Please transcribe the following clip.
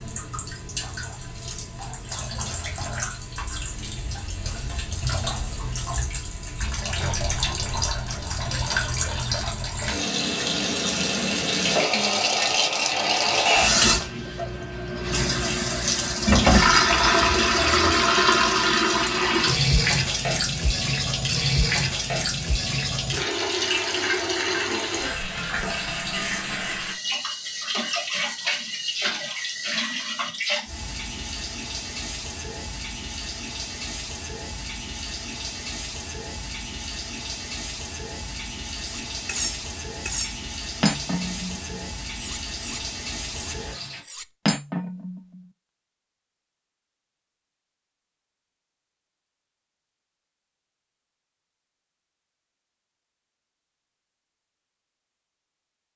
(no speech)